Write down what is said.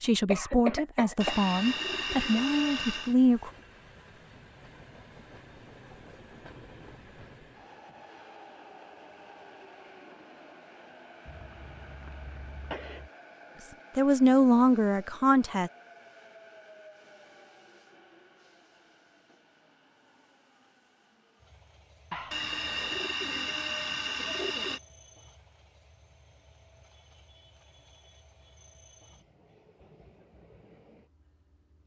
She shall be sportive as the fawn, that wild with glee There was no longer a contest.